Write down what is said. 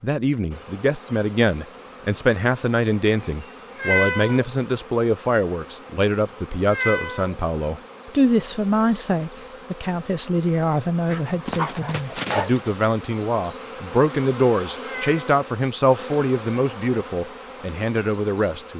That evening the guests met again, and spent half the night in dancing, while a magnificent display of fireworks lighted up the Piazza of San Paolo. "Do this for my sake," the Countess Lydia Ivanova had said to him. The Duke of Valentinois broke in the doors, chased out for himself 40 of the most beautiful, and handed over the rest to